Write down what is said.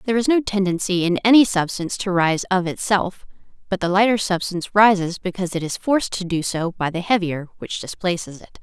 There is no tendency in any substance to rise of itself, but the lighter substance rises because it is forced to do so by the heavier, which displaces it.